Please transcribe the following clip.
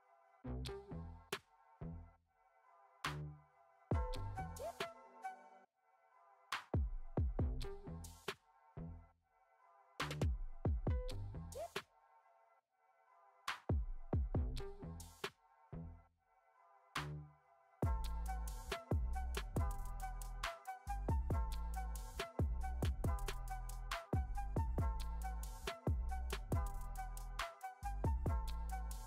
(no speech)